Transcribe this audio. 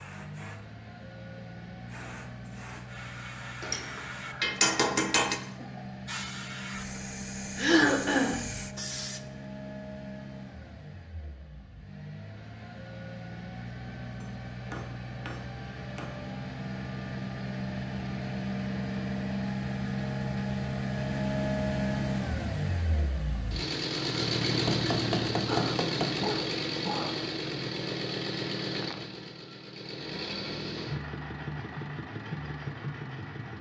(no speech)